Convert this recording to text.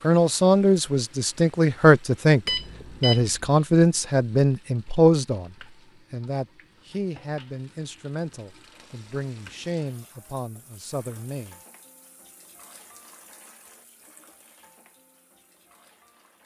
Colonel Saunders was distinctly hurt to think that his confidence had been imposed on, and that he had been instrumental in bringing shame upon a Southern name.